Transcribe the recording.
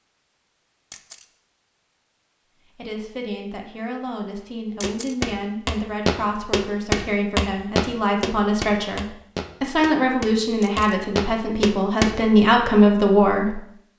It is fitting that here alone is seen a wounded man and the Red Cross workers are caring for him as he lies upon a stretcher. A silent revolution in the habits of the peasant people has been the outcome of the war.